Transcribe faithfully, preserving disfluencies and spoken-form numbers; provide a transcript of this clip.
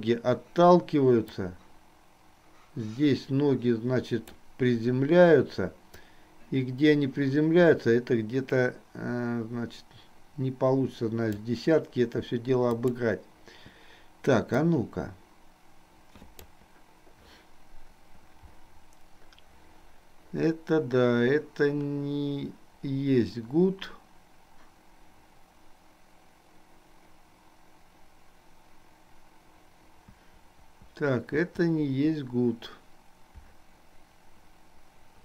Ноги отталкиваются. Здесь ноги, значит, приземляются. И где они приземляются, это где-то, э, значит, не получится, значит, десятки это все дело обыграть. Так, а ну-ка. Это да, это не есть good. Так, это не есть good.